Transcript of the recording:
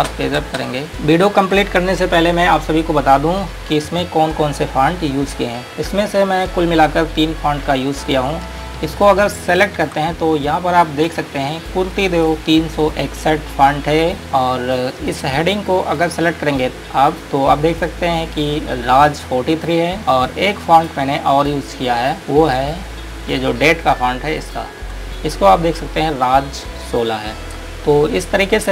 Subscribe करेंगे। Video complete करने से पहले मैं आप सभी को बता दूं कि इसमें कौन कौन से फॉन्ट यूज़ किए हैं। इसमें से मैं कुल मिलाकर 3 फॉन्ट का यूज़ किया हूं। इसको अगर सेलेक्ट करते हैं तो यहाँ पर आप देख सकते हैं कुर्तीदेव 361 फॉन्ट है। और इस हेडिंग को अगर सेलेक्ट करेंगे आप तो आप देख सकते हैं कि राज 43 है। और एक फॉन्ट मैंने और यूज़ किया है, वो है ये जो डेट का फॉन्ट है इसका, इसको आप देख सकते हैं राज 16 है। तो इस तरीके से